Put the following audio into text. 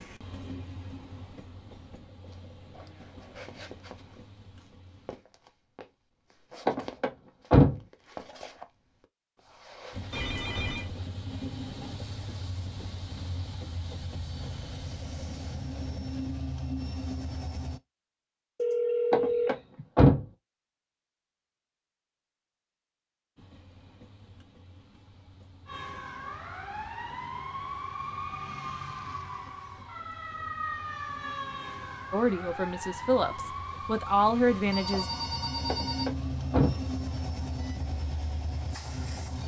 Authority over Mrs. Phillips, with all her advantages